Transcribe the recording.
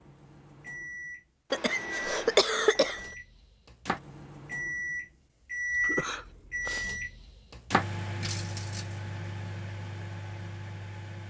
(no speech)